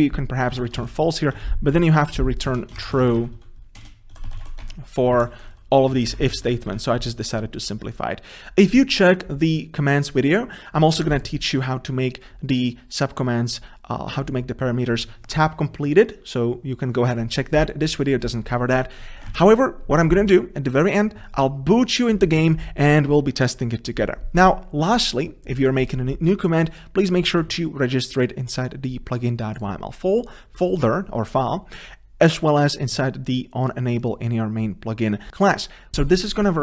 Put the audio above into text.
You can perhaps return false here, but then you have to return true for all of these if statements. So I just decided to simplify it. If you check the commands video, I'm also going to teach you how to make the subcommands, how to make the parameters tab completed. So you can go ahead and check that. This video doesn't cover that. However, what I'm going to do at the very end, I'll boot you into the game and we'll be testing it together. Now, lastly, if you're making a new command, please make sure to register it inside the plugin.yml folder or file, as well as inside the onEnable in your main plugin class. So this is going to